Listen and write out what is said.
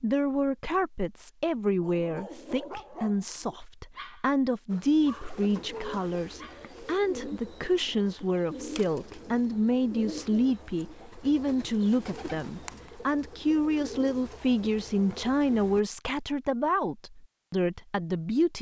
There were carpets everywhere, thick and soft, and of deep, rich colors, and the cushions were of silk and made you sleepy even to look at them, and curious little figures in china were scattered about. At the beauty